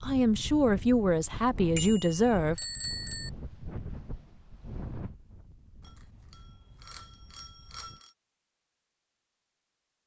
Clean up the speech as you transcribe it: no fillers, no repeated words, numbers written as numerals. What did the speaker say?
I am sure if you were as happy as you deserve.